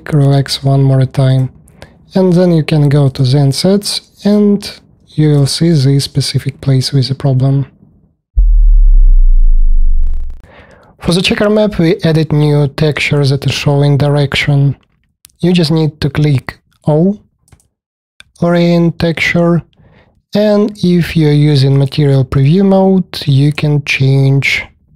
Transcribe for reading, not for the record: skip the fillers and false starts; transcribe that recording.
relax one more time. And then you can go to Zen Sets and you will see the specific place with the problem. For the checker map we added new texture that is showing direction. You just need to click O, Orient Texture, and if you're using Material Preview mode, you can change